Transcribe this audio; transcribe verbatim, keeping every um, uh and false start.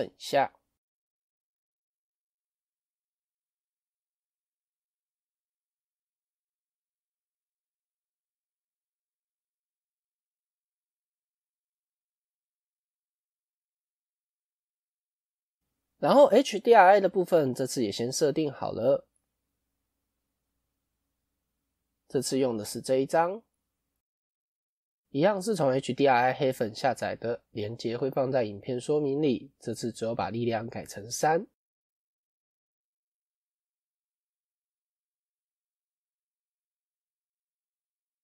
等下。然后 H D R I 的部分这次也先设定好了，这次用的是这一张，一样是从 H D R I 黑粉下载的，连结会放在影片说明里，这次只有把力量改成三。